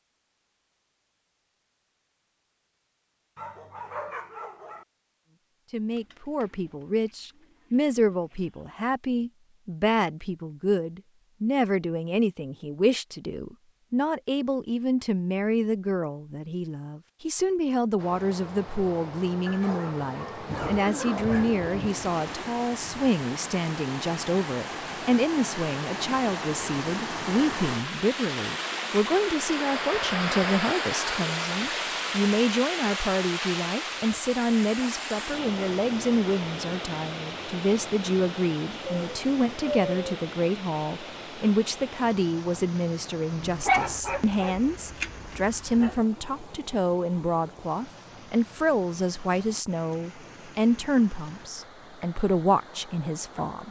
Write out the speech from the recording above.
To make poor people rich, miserable people happy, bad people good, never doing anything he wished to do, not able even to marry the girl that he loved. He soon beheld the waters of the pool gleaming in the moonlight, and as he drew near he saw a tall swing standing just over it, and in the swing a child was seated, weeping bitterly. "We're going to seek our fortune till the harvest comes in. You may join our party if you like, and sit on Nettie's flapper when your legs and wings are tired." To this the Jew agreed, and the two went together to the great hall, in which the Kadi was administering justice. Hans dressed him from top to toe in broadcloth, and frills as white as snow, and turn pumps, and put a watch in his fob.